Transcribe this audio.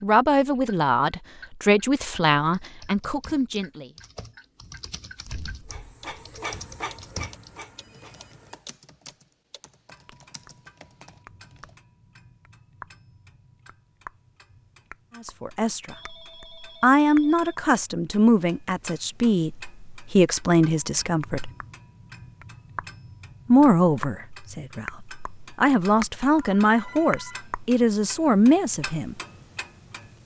Rub over with lard, dredge with flour and cook them gently. As for Estra, "I am not accustomed to moving at such speed," he explained his discomfort. "Moreover," said Ralph, "I have lost Falcon, my horse. It is a sore mess of him."